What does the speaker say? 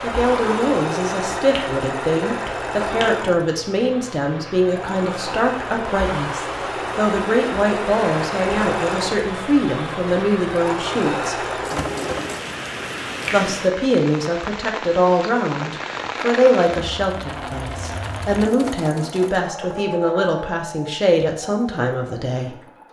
The Gelder nose is a stiff-witted thing, the character of its main stems being a kind of stark uprightness, though the great white balls hang out with a certain freedom from the newly grown shoots. Thus the peonies are protected all round, for they like a sheltered place, and the moutans do best with even a little passing shade at some time of the day.